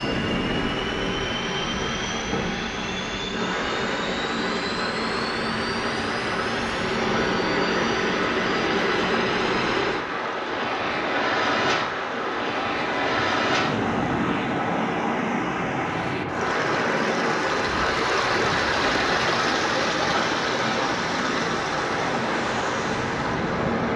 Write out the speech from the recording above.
(no speech)